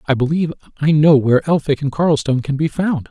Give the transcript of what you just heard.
I believe I know where Elphick and Carlstone can be found.